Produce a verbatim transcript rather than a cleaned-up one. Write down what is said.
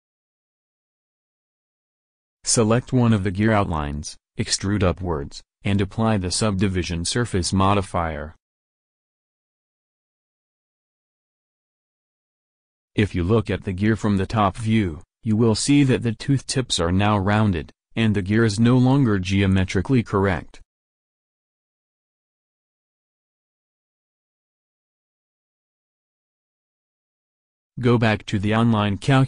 Select one of the gear outlines, extrude upwards, and apply the subdivision surface modifier. If you look at the gear from the top view, you will see that the tooth tips are now rounded, and the gear is no longer geometrically correct. Go back to the online calculator.